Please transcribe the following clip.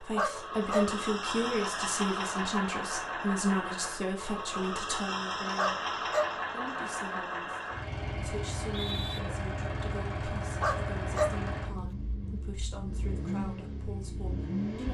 Faith, I began to feel curious to see this enchantress, who has managed so effectually to turn my brain. When did you see her last? As which swimming crimson dropped a gold piece into the gun's extended palm and pushed on through the crowd up Paul's Walk.